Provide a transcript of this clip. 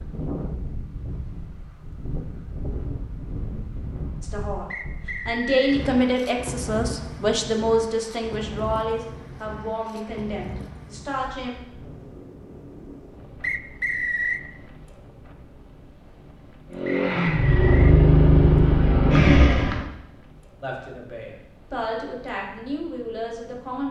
The heart, and daily committed excesses which the most distinguished royalists have warmly condemned. The Star Chamber. Left in a bay. Pearl to attack the new rulers of the Commonwealth.